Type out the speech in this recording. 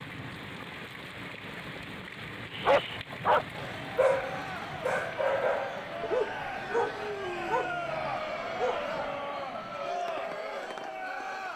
(no speech)